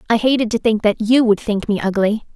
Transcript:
I hated to think that you would think me ugly.